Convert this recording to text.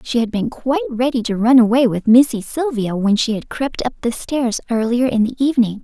She had been quite ready to run away with Missy Sylvia when she had crept up the stairs earlier in the evening.